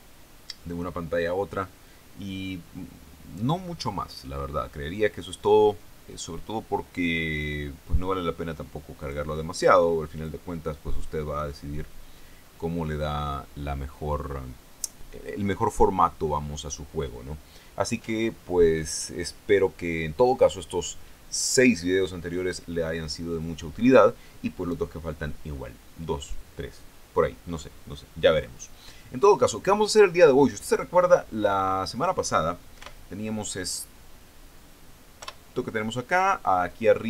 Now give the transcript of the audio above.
de una pantalla a otra, y no mucho más, la verdad. Creería que eso es todo, sobre todo porque pues no vale la pena tampoco cargarlo demasiado. Al final de cuentas, pues usted va a decidir cómo le da el mejor formato, vamos, a su juego, ¿no? Así que pues espero que en todo caso estos 6 videos anteriores le hayan sido de mucha utilidad, y pues los 2 que faltan igual, 2, 3, por ahí, no sé, ya veremos. En todo caso, ¿qué vamos a hacer el día de hoy? Si usted se recuerda, la semana pasada teníamos esto que tenemos acá, aquí arriba.